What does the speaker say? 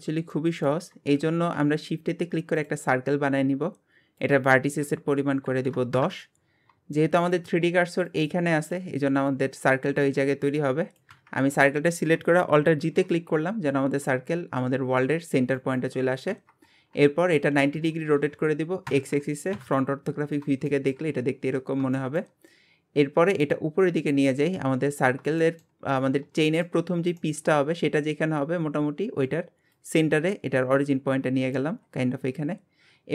Actually খুবই সহজ। এই জন্য আমরা শিফটেতে ক্লিক করে একটা সার্কেল বানিয়ে নিব। এটা ভার্টিসেসের পরিমাণ করে দিব 10। যেহেতু আমাদের 3D কার্সর এইখানে আছে, এই জন্য আমাদের সার্কেলটা ওই জায়গায় তৈরি হবে। আমি সার্কেলটা সিলেক্ট করে অল্টার জিতে ক্লিক করলাম যেন আমাদের সার্কেল আমাদের ওয়ার্ল্ডের সেন্টার পয়েন্টে চলে আসে। এরপর এটা 90 ডিগ্রি রোটেট করে দিব এক্স অ্যাক্সিসে। ফ্রন্ট অর্থোগ্রাফিক ভিউ থেকে দেখলে এটা দেখতে এরকম মনে হবে। এরপরে এটা উপরের দিকে নিয়ে যাই। আমাদের সার্কেলের আমাদের চেইনের প্রথম যে পিসটা হবে সেটা যেখানে হবে মোটামুটি ওইটার সেন্টারে এটার অরিজিন পয়েন্টটা নিয়ে গেলাম কাইন্ড অফ এখানে।